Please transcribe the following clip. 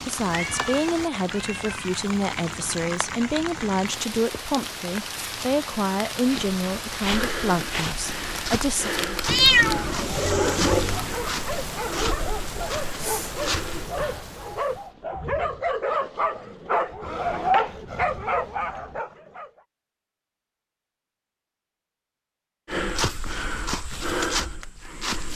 Besides being in the habit of refuting their adversaries and being obliged to do it promptly, they acquire in general a kind of bluntness, a discipline.